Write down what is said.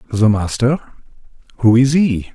The master? Who is he?